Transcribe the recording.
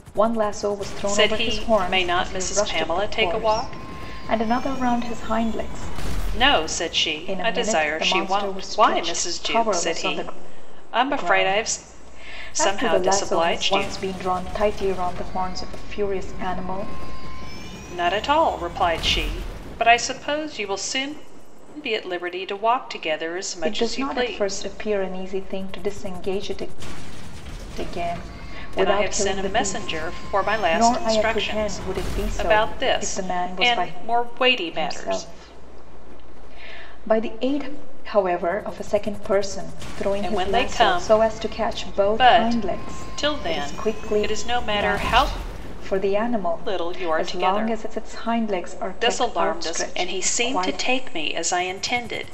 One lasso was thrown over his horns. Said he, "May not Mrs. Pamela take a walk?" And another round his hind legs. "No," said she, "I desire she won't." "Why, Mrs. Jewkes?" said he. "I'm afraid I have somehow disobliged you." Once been drawn tightly around the horns of a furious animal. "Not at all," replied she, "but I suppose you will soon be at liberty to walk together as much as you please." It does not at first appear an easy thing to disengage it again. And I have sent a messenger for my last instructions about this and more weighty matters. By the aid, however, of a second person, throwing his lasso so as to catch both hind legs, till then, it is no matter how for the animal little you are together, as long as its hind legs are kept outstretched. This alarmed us, and he seemed to take me as I intended.